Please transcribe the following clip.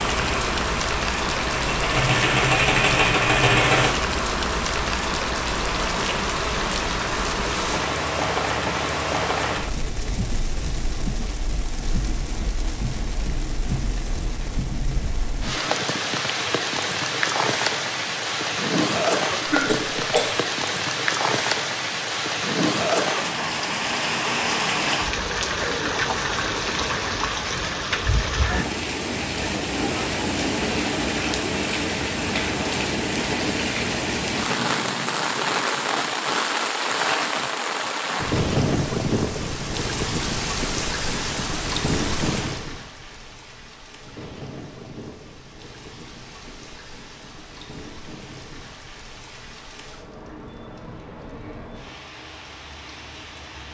(no speech)